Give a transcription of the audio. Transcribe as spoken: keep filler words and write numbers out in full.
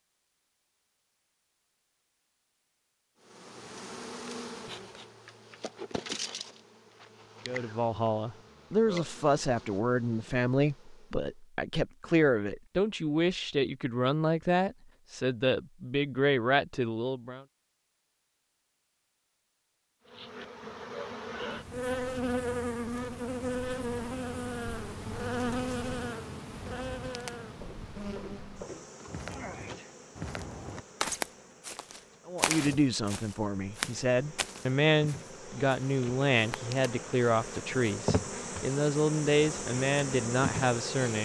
Go to Valhalla. There was a fuss afterward in the family, but I kept clear of it. Don't you wish that you could run like that? Said the big gray rat to the little brown. I want you to do something for me, he said. A man got new land, he had to clear off the trees. In those olden days, a man did not have a surname.